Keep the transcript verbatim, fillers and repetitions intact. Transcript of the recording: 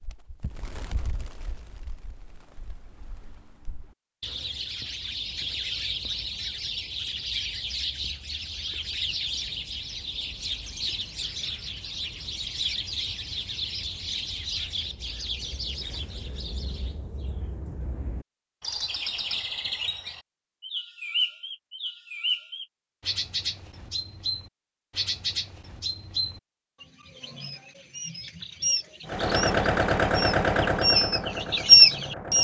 (no speech)